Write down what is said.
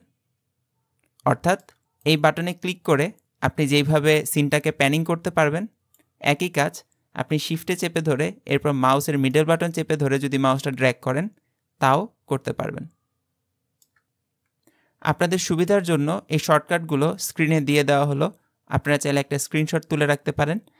অর্থাৎ এই বাটনে ক্লিক করে আপনি যেইভাবে সিনটাকে প্যানিং করতে পারবেন একই কাজ আপনি শিফটে চেপে ধরে এরপর মাউসের মিডল বাটন চেপে ধরে যদি মাউসটা ড্র্যাগ করেন তাও করতে পারবেন। আপনাদের সুবিধার জন্য এই শর্টকাটগুলো স্ক্রিনে দিয়ে দেওয়া হলো, আপনারা চাইলে একটা স্ক্রিনশট তুলে রাখতে পারেন